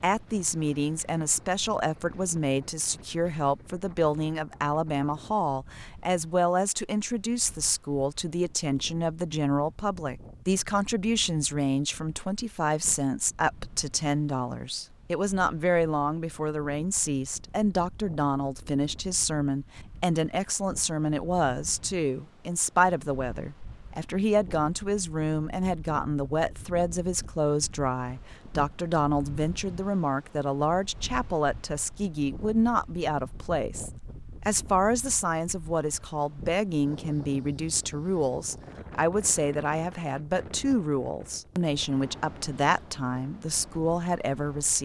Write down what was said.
At these meetings, a special effort was made to secure help for the building of Alabama Hall, as well as to introduce the school to the attention of the general public. These contributions range from 25 cents up to $10. It was not very long before the rain ceased, and Dr. Donald finished his sermon, and an excellent sermon it was, too, in spite of the weather. After he had gone to his room and had gotten the wet threads of his clothes dry, Dr. Donald ventured the remark that a large chapel at Tuskegee would not be out of place. As far as the science of what is called begging can be reduced to rules, I would say that I have had but 2 rules, which up to that time the school had ever received.